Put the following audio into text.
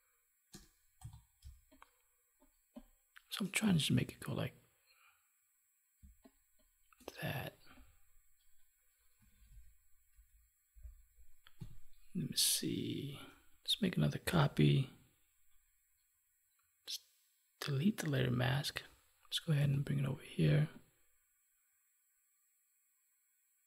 So I'm trying to just make it go like that. Let me see. Let's make another copy. Just delete the layer mask. Let's go ahead and bring it over here.